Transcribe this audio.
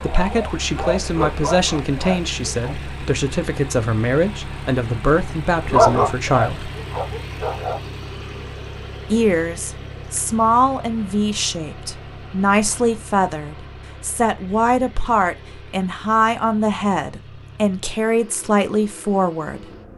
The packet which she placed in my possession contained, she said, the certificates of her marriage and of the birth and baptism of her child. Ears, small and V-shaped, nicely feathered, set wide apart and high on the head, and carried slightly forward.